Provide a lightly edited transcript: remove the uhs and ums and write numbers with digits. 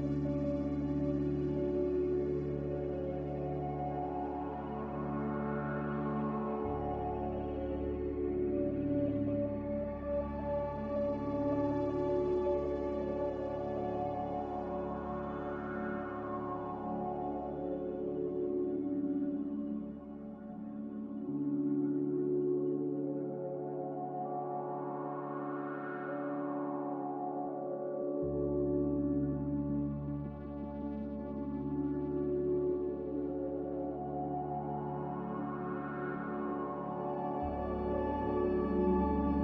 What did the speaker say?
(no speech)